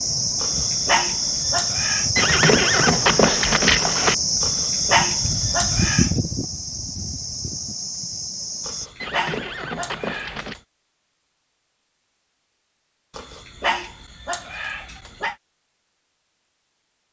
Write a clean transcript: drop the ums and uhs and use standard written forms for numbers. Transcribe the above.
(no speech)